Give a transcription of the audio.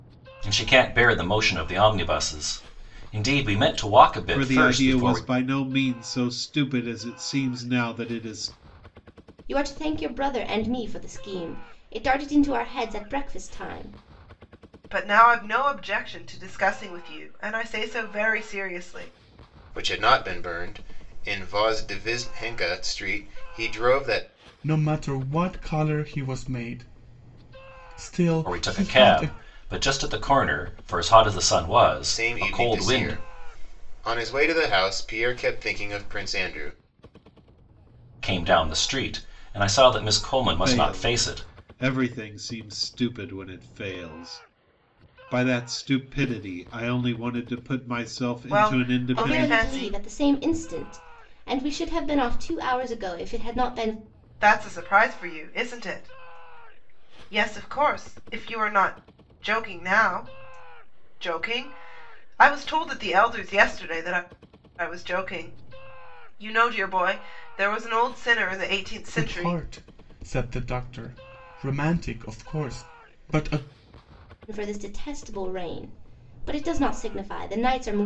and she can't bear the motion of the omnibuses. Indeed, we meant to walk a bit first. For the idea was by no means so stupid as it seems now that it is. You are to thank your brother and me for the scheme. It darted into our heads at breakfast time. But now I've no objection to discussing with you, and I say so very seriously. Which had not been burned. In Vozdvizhenka Street, he drove that... No matter what color he was made. Still, or we took a cab, but just at the corner, for as hot as the sun was, a cold wind. On his way to the house, Pierre kept thinking of Prince Andrew. Came down the street, and I saw that Miss Coleman must not face it. Everything seems stupid when it fails. By that stupidity, I only wanted to put myself into an independent... Well, we leave at the same instant, and we should have been off 2 hours ago if it had not been... That's a surprise for you, isn't it? Yes, of course, if you are not joking now. Joking? I was told at the elders yesterday that I was joking. You know, dear boy, there was an old sinner in the 18th century... Good heart, said the doctor. Romantic, of course, but a... For this detestable rain. But it does not signify. The nights are